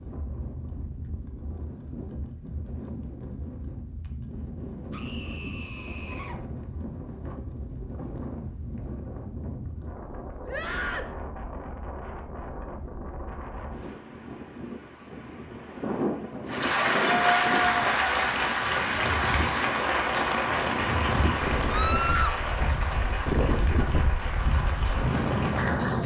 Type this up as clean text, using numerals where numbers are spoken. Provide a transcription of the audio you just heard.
(no speech)